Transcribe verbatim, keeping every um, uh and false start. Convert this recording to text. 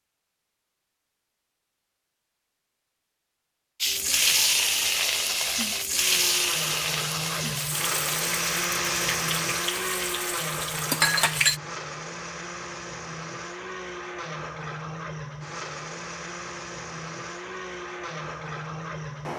(no speech)